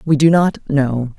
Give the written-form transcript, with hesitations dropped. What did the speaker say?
We do not know